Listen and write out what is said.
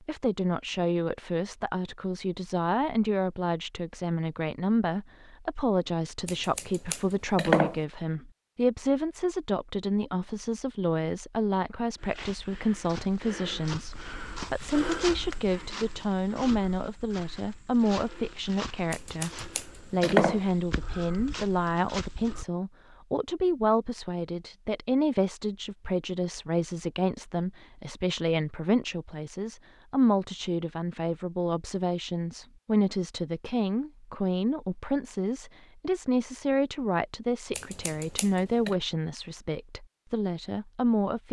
If they do not show you at first the articles you desire and you are obliged to examine a great number, apologize to the shopkeeper for the trouble you give him. The observances adopted in the offices of lawyers are likewise practised with consulting physicians, but sympathy should give to the tone or manner of the latter a more affectionate character. Ladies who handle the pen, the lyre, or the pencil ought to be well persuaded that any vestige of prejudice raises against them, especially in provincial places, a multitude of unfavourable observations. When it is to the king, queen, or princes, it is necessary to write to their secretary to know their wish in this respect. The latter are more